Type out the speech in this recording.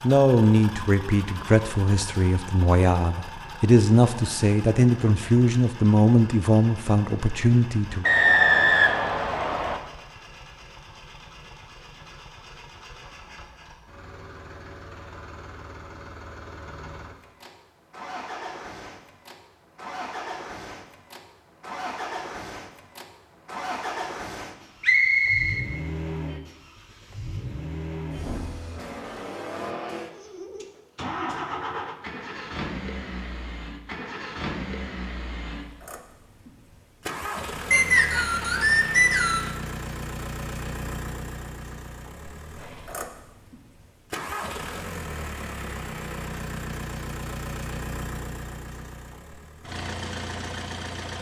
No need to repeat the dreadful history of the Noyade. It is enough to say that in the confusion of the moment, Yvonne found opportunity to...